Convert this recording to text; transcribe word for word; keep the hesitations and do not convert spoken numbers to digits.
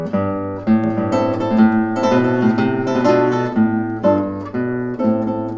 (no speech)